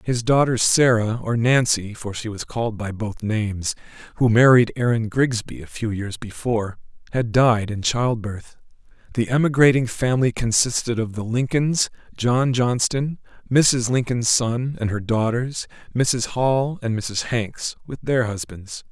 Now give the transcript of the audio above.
His daughter Sarah, or Nancy, for she was called by both names, who married Aaron Grigsby a few years before, had died in childbirth. The emigrating family consisted of the Lincolns, John Johnston, Mrs. Lincoln's son and her daughters, Mrs. Hall and Mrs. Hanks, with their husbands.